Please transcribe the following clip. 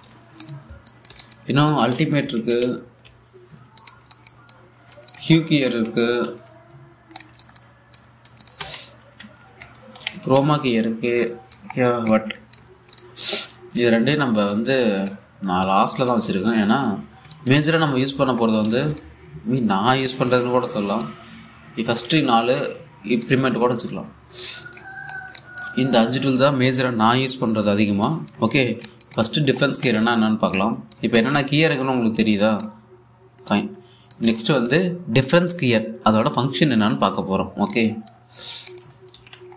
இன்னும் அல்டிமேட் இருக்குது, ஹியூகியர் இருக்குது, குரோமா கீ இருக்குது. பட் இது ரெண்டையும் நம்ம வந்து நான் லாஸ்ட்டில் தான் வச்சுருக்கேன். ஏன்னா மேஜராக நம்ம யூஸ் பண்ண போகிறது வந்து நான் யூஸ் பண்ணுறதுன்னு கூட சொல்லலாம். ஃபஸ்ட்டு 4 இம்ப்ளிமெண்ட் கூட வச்சுக்கலாம். இந்த 5 டூல் தான் மேஜராக நான் யூஸ் பண்ணுறது அதிகமாக. ஓகே, ஃபஸ்ட்டு டிஃப்ரென்ஸ் கீ என்னென்னு பார்க்கலாம். இப்போ என்னென்ன கீயாக இருக்குன்னு உங்களுக்கு தெரியுதா? ஃபைன். நெக்ஸ்ட்டு வந்து டிஃப்ரென்ஸ் கீயர் அதோட ஃபங்க்ஷன் என்னன்னு பார்க்க போகிறோம். ஓகே,